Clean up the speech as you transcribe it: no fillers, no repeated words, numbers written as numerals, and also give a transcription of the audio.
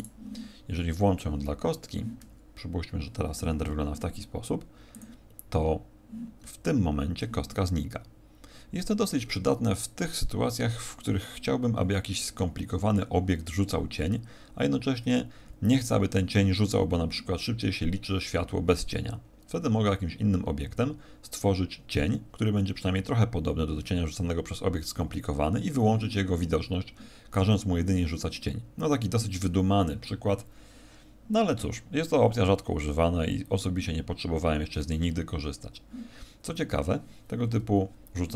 Jeżeli włączę dla kostki, przypuśćmy, że teraz render wygląda w taki sposób, to w tym momencie kostka znika. Jest to dosyć przydatne w tych sytuacjach, w których chciałbym, aby jakiś skomplikowany obiekt rzucał cień, a jednocześnie nie chcę, aby ten cień rzucał, bo na przykład szybciej się liczy światło bez cienia. Wtedy mogę jakimś innym obiektem stworzyć cień, który będzie przynajmniej trochę podobny do cienia rzucanego przez obiekt skomplikowany i wyłączyć jego widoczność, każąc mu jedynie rzucać cień. No taki dosyć wydumany przykład. No ale cóż, jest to opcja rzadko używana i osobiście nie potrzebowałem jeszcze z niej nigdy korzystać. Co ciekawe, tego typu rzucanie